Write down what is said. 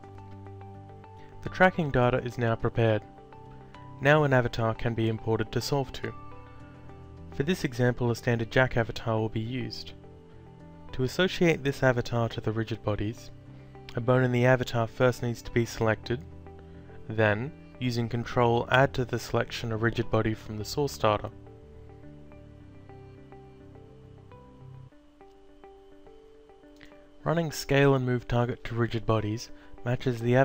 The tracking data is now prepared. Now an avatar can be imported to Solve To. For this example, a standard Jack avatar will be used. To associate this avatar to the rigid bodies, a bone in the avatar first needs to be selected, then, using Control, add to the selection a rigid body from the source data. Running Scale and Move Target to Rigid Bodies matches the